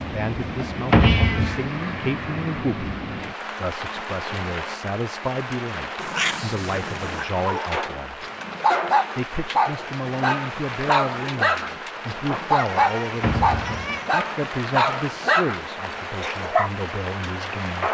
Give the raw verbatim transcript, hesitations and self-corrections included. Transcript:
and at this moment the singing, capering, and whooping, thus expressing their satisfied delight in the life of a jolly outlaw. They pitched Mister Maloney into a barrel of lemonade, and threw flour all over the table, a fact that presented the serious occupation of Hondo Bill and his gang.